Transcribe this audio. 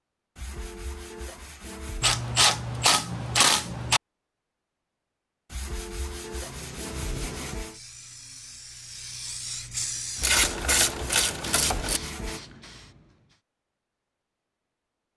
(no speech)